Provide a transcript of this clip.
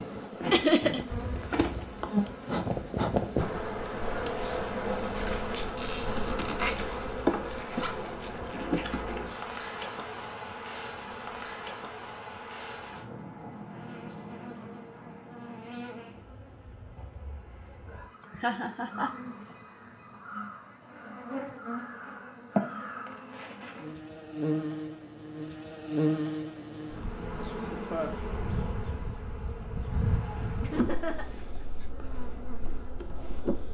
Super.